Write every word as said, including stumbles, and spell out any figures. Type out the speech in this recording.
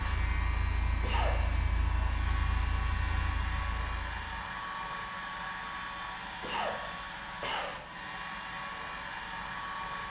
(no speech)